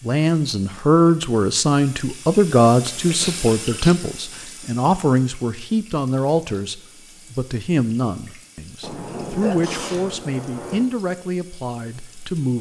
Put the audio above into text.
Lands and herds were assigned to other gods to support their temples, and offerings were heaped on their altars, but to him none, through which force may be indirectly applied to move